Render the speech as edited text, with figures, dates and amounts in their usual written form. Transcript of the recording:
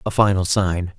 A final sign.